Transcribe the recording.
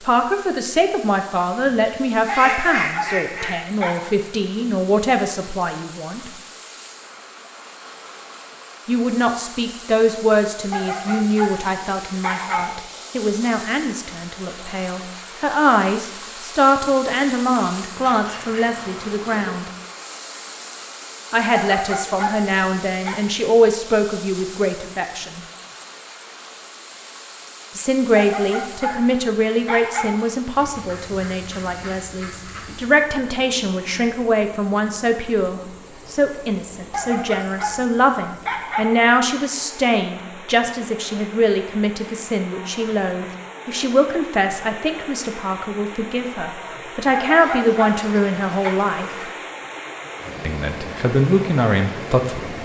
Parker, for the sake of my father, let me have £5, or 10, or 15, or whatever supply you want. You would not speak those words to me if you knew what I felt in my heart." It was now Annie's turn to look pale. Her eyes, startled and alarmed, glanced from Leslie to the ground. "I had letters from her now and then, and she always spoke of you with great affection." Sin gravely, to commit a really great sin was impossible to a nature like Leslie's. Direct temptation would shrink away from one so pure, so innocent, so generous, so loving, and now she was stained, just as if she had really committed the sin which she loathed. "If she will confess, I think Mr. Parker will forgive her, but I cannot be the one to ruin her whole life." Signet had been looking at him thoughtfully.